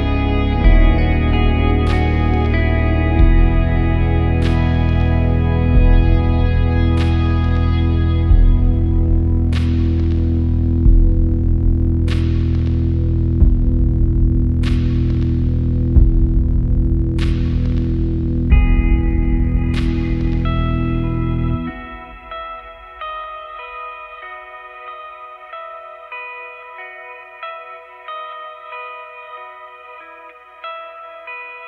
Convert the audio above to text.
(no speech)